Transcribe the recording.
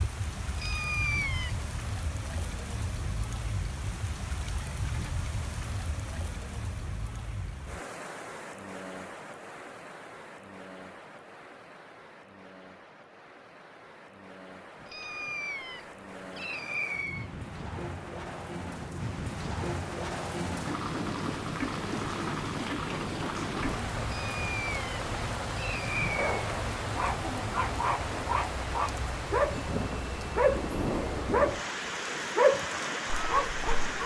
(no speech)